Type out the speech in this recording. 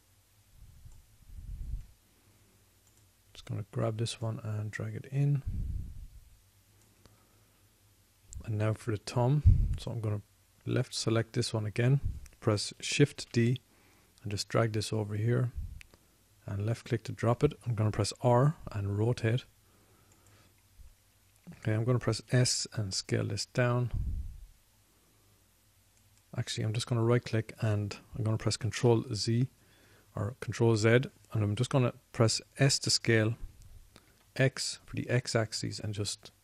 Just going to grab this one and drag it in. And now for the thumb, so I'm going to left select this one again, press Shift D and just drag this over here and left click to drop it. I'm going to press R and rotate. Okay, I'm going to press S and scale this down. Actually, I'm just going to right click and I'm going to press Control Z or Control Z, and I'm just going to press S to scale, X for the X axis, and just